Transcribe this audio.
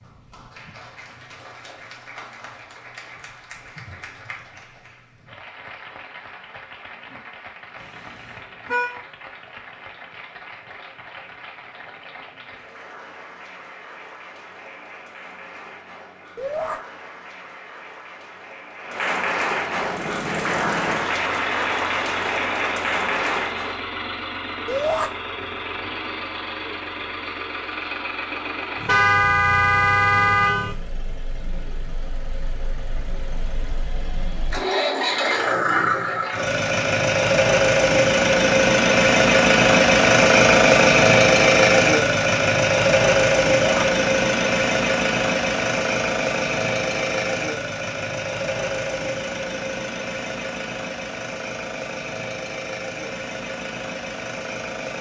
(no speech)